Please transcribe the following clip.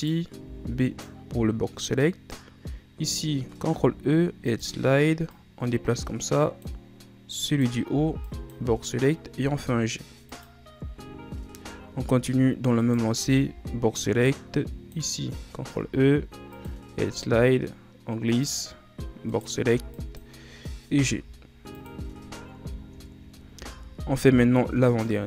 ici, B pour le box select. Ici, CTRL E et slide, on déplace comme ça, celui du haut, box select et on fait un G. On continue dans la même lancée, box select, ici, CTRL E et slide, on glisse, box select et G. On fait maintenant l'avant-dernier.